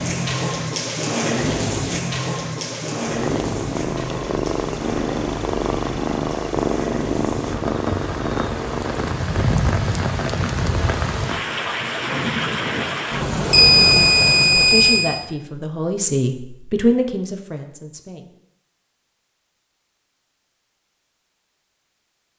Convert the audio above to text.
occasioned that fief of the Holy See between the kings of France and Spain.